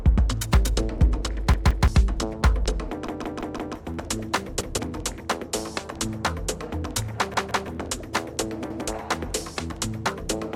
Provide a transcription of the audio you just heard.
(no speech)